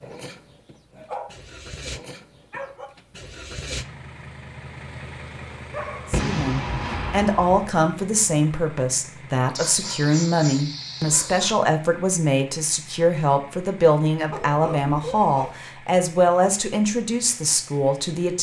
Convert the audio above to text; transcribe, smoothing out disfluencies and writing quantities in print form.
And all come for the same purpose, that of securing money. A special effort was made to secure help for the building of Alabama Hall, as well as to introduce the school to the